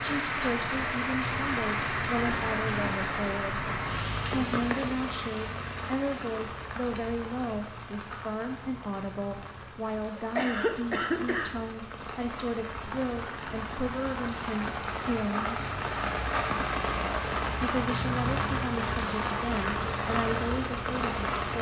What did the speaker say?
His torso even trembled when my father led her forward. My hand did not shake, and her voice, though very low, was firm and audible, while Guy's deep, sweet tones had a sort of thrill and quiver of intense feeling. Because we shall never speak on this subject again, and I was always afraid of it before.